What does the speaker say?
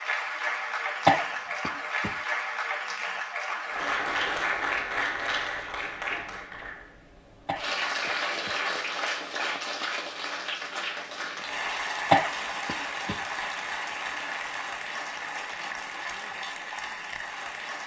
(no speech)